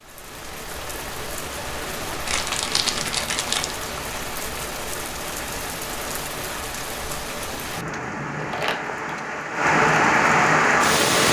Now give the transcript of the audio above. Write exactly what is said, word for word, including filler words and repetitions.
(no speech)